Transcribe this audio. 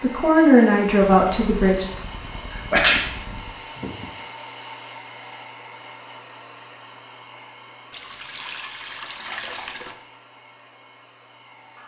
The coroner and I drove out to the bridge. What?